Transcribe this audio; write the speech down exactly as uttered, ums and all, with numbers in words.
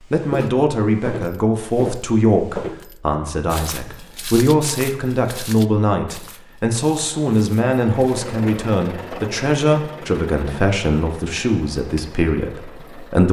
"Let my daughter Rebecca go forth to York," answered Isaac, "with your safe conduct, noble knight, and so soon as man and horse can return, the treasure," extravagant fashion of the shoes at this period, and the